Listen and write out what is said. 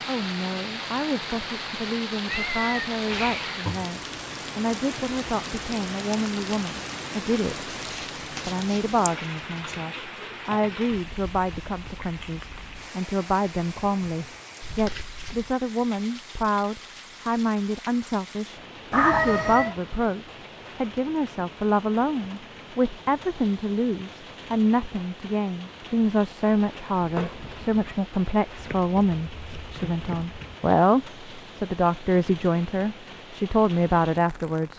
Oh no, I was subject to believing proprietary rights in bed, and I did what I thought became a womanly woman. I did it. But I made a bargain with myself. I agreed to abide the consequences, and to abide them calmly. Yet this other woman, proud, high minded, unselfish, hitherto above reproach, had given herself for love alone, with everything to lose and nothing to gain. "Things are so much harder, so much more complex for a woman," she went on. "Well?" said the doctor as he joined her. "She told me about it afterwards."